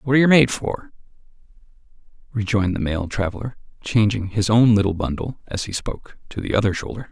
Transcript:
What are you made for?" rejoined the male traveler, changing his own little bundle as he spoke to the other shoulder.